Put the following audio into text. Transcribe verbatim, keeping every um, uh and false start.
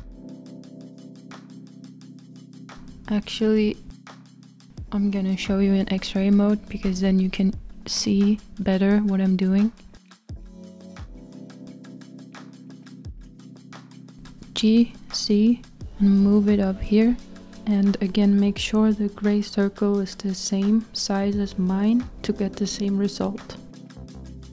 Actually, I'm gonna show you in X-ray mode because then you can see better what I'm doing. G, C, and move it up here. And again, make sure the gray circle is the same size as mine to get the same result.